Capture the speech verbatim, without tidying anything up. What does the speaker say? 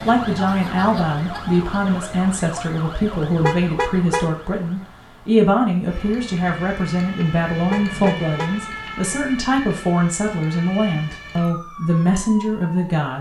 Like the giant Alban, the eponymous ancestor of a people who invaded prehistoric Britain, Eabani appears to have represented in Babylonian folk writings a certain type of foreign settlers in the land. Oh, the messenger of the gods.